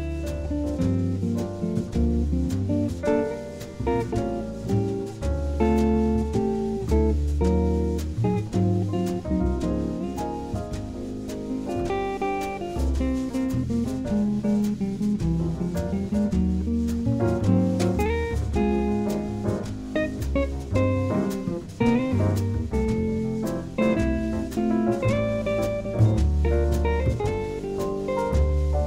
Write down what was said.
(no speech)